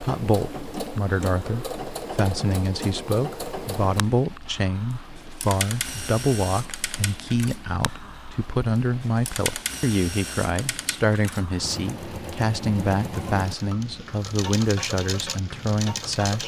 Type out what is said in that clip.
Hot bolt, muttered Arthur, fastening as he spoke. Bottom bolt, chain, bar, double lock, and key out to put under my pillow. For you, he cried, starting from his seat, casting back the fastenings of the window shutters and throwing up the sash